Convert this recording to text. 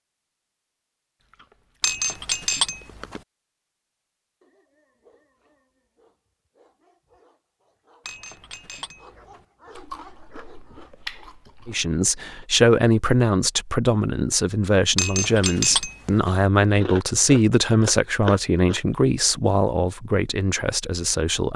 Show any pronounced predominance of inversion among Germans. I am unable to see that homosexuality in ancient Greece, while of great interest as a social